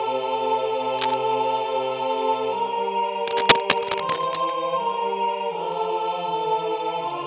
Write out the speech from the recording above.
(no speech)